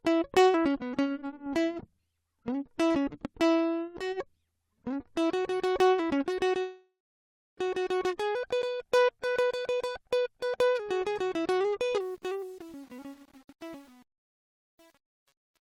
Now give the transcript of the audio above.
(no speech)